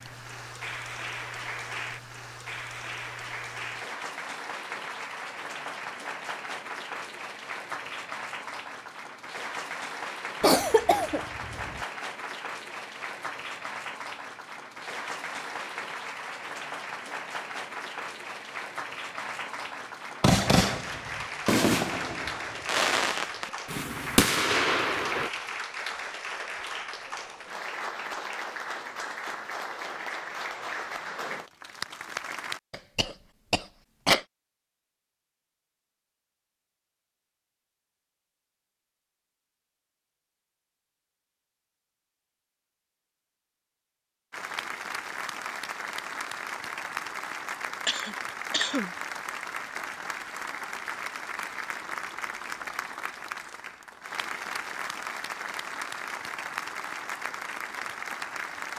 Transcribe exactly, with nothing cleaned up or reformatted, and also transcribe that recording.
(no speech)